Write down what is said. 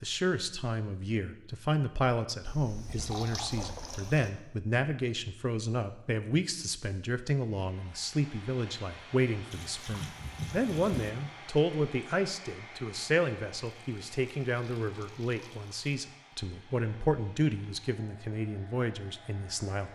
The surest time of year to find the pilots at home is the winter season, for then, with navigation frozen up, they have weeks to spend drifting along in the sleepy village life, waiting for the spring. Then one man told what the ice did to a sailing vessel he was taking down the river late one season. To me, what important duty was given the Canadian voyagers in this Nile